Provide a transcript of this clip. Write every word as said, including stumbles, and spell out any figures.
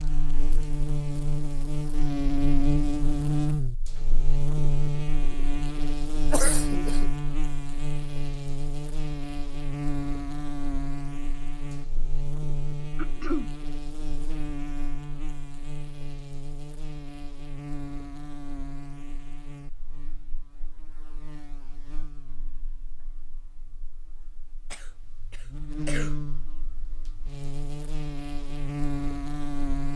(no speech)